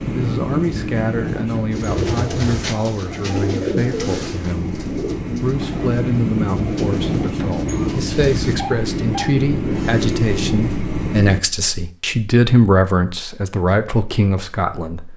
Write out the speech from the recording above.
His army scattered, and only about 500 followers remained faithful to him. Bruce fled into the mountain forest of Atholl. His face expressed entreaty, agitation, and ecstasy. She did him reverence as the rightful King of Scotland.